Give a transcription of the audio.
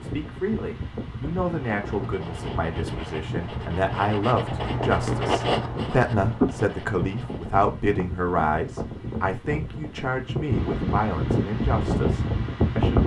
Speak freely. You know the natural goodness of my disposition, and that I love to do justice. Fetnah, said the Caliph, without bidding her rise, I think you charge me with violence and injustice. I should